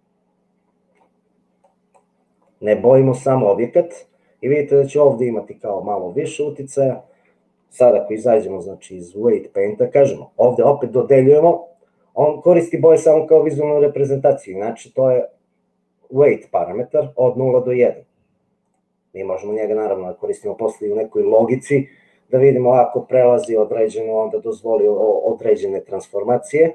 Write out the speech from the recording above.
Ne bojimo samo objekat i vidite da će ovdje imati kao malo više uticaja. Sad ako izađemo znači iz Weight Painta, kažemo, ovdje opet dodeljujemo, on koristi boje samo kao vizualnu reprezentaciju, znači to je weight parametar od 0 do 1. Mi možemo njega naravno da koristimo poslije u nekoj logici, da vidimo ako prelazi određeno, onda dozvoli određene transformacije.